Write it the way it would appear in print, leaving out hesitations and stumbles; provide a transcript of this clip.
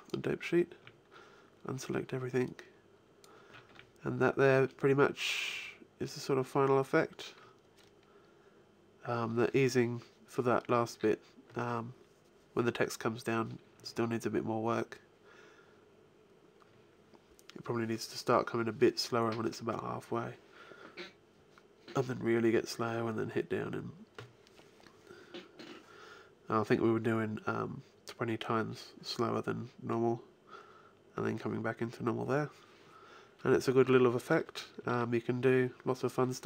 the dape sheet, unselect everything, and that there pretty much is the sort of final effect. The easing for that last bit, when the text comes down, still needs a bit more work. It probably needs to start coming a bit slower when it's about halfway, and then really get slow and then hit down. And I think we were doing 20 times slower than normal, and then coming back into normal there. And it's a good little effect. You can do lots of fun stuff.